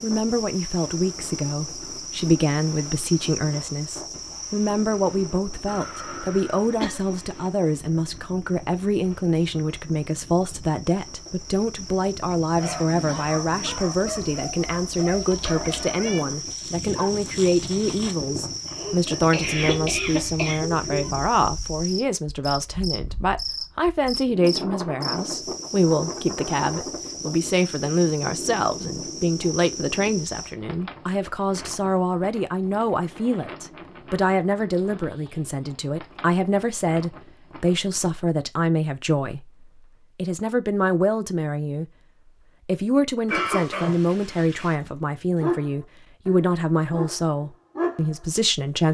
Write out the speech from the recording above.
Remember what you felt weeks ago, she began with beseeching earnestness. Remember what we both felt, that we owed ourselves to others and must conquer every inclination which could make us false to that debt. But don't blight our lives forever by a rash perversity that can answer no good purpose to anyone, that can only create new evils. Mr. Thornton must be somewhere not very far off, for he is Mr. Bell's tenant, but I fancy he dates from his warehouse. We will keep the cab. It will be safer than losing ourselves and being too late for the train this afternoon. I have caused sorrow already. I know, I feel it. But I have never deliberately consented to it. I have never said, they shall suffer that I may have joy. It has never been my will to marry you. If you were to win consent from the momentary triumph of my feeling for you, you would not have my whole soul. In his position and chance